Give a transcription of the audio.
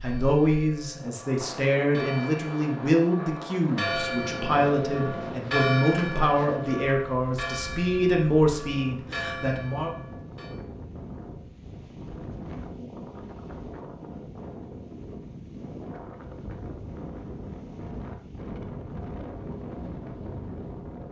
And always, as they stared and literally willed the cubes which piloted and were the motive power of the aircars to speed and more speed, that